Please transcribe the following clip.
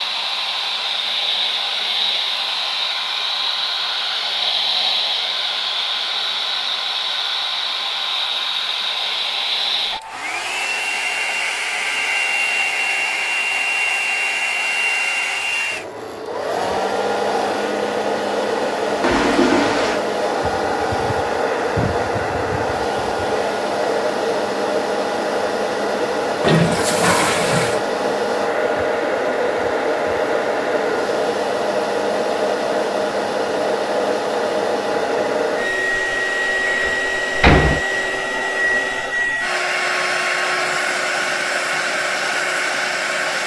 (no speech)